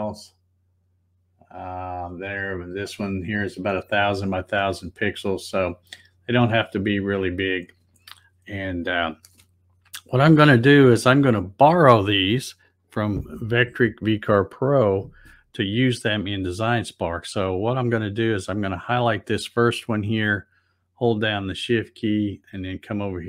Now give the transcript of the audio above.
there. This one here is about 1,000 by 1,000 pixels, so they don't have to be really big. And what I'm going to do is I'm going to borrow these from Vectric VCarve Pro to use them in Design Spark. So what I'm going to do is I'm going to highlight this first one here, hold down the Shift key, and then come over here